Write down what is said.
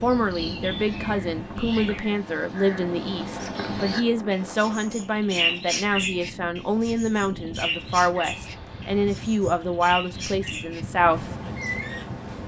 Formerly, their big cousin, Puma the Panther, lived in the East, but he has been so hunted by man that now he is found only in the mountains of the Far West and in a few of the wildest places in the South.